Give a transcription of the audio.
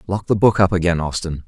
Lock the book up again, Austin.